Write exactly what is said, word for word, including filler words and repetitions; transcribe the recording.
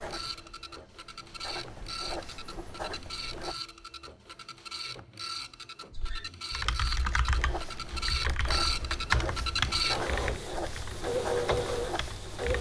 (no speech)